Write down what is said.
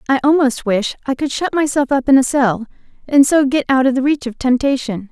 I almost wish I could shut myself up in a cell, and so get out of the reach of temptation.